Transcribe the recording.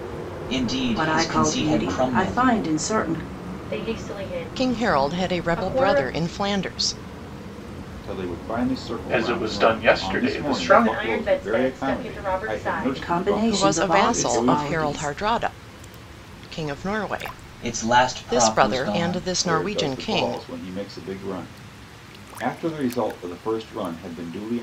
Indeed, what his conceit had crumbled. I find in certain... They hastily hid. King Harold had a rebel brother in Flanders. As it was done yesterday, the strong iron bedstead stuck into Robert's side. Who was a vassal of Harald Hardrada, King of Norway. Its last this brother and this Norwegian king. When he makes a big run. After the result of the first run had been duly